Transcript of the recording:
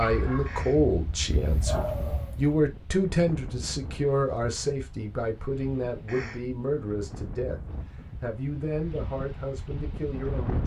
In the cold, she answered. You were too tender to secure our safety by putting that would-be murderess to death. Have you then the heart, husband, to kill your own